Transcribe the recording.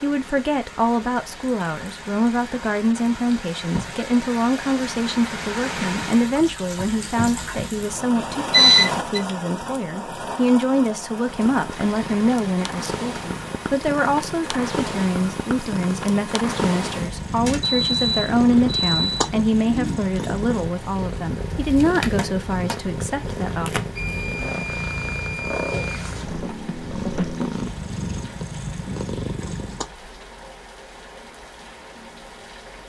He would forget all about school hours, roam about the gardens and plantations, get into long conversations with the workmen, and eventually, when he found that he was somewhat too casual to please his employer, he enjoined us to look him up and let him know when it was school time. But there were also Presbyterians, Lutherans, and Methodist ministers, all with churches of their own in the town, and he may have flirted a little with all of them. He did not go so far as to accept that offer.